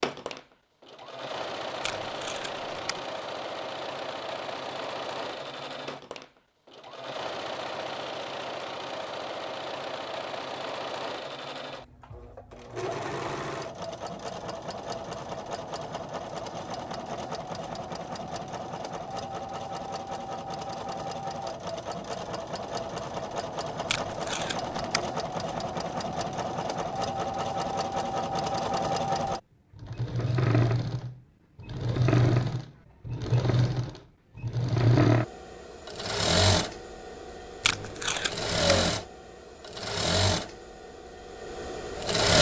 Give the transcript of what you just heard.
(no speech)